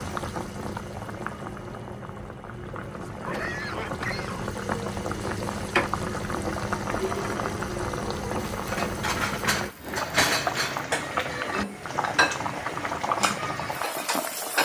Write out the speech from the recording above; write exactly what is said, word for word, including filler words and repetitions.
(no speech)